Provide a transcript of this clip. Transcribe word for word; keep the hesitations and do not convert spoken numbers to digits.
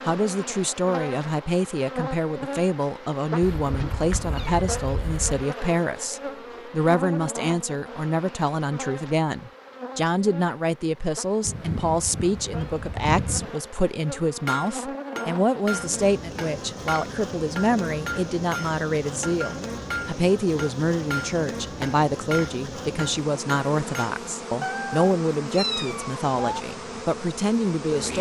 How does the true story of Hypatia compare with the fable of a nude woman placed on a pedestal in the city of Paris? The Reverend must answer or never tell an untruth again. John did not write the epistles, and Paul's speech in the book of Acts was put into his mouth. And what was the statement which, while it crippled his memory, it did not moderate his zeal? Hypatia was murdered in church and by the clergy because she was not orthodox. No one would object to its mythology, but pretending to be a story